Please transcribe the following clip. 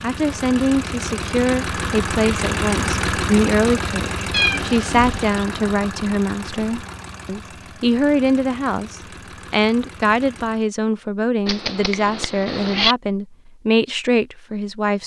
After sending to secure a place at once in the early coach, she sat down to write to her master. He hurried into the house, and, guided by his own forebodings of the disaster that had happened, made straight for his wife's